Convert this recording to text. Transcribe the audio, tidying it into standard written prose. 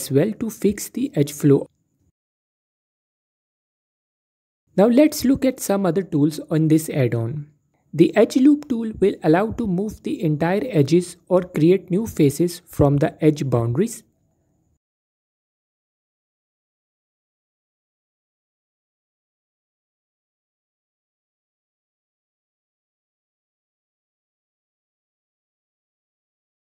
as well to fix the edge flow. Now let's look at some other tools on this add-on. The Edge Loop tool will allow to move the entire edges or create new faces from the edge boundaries.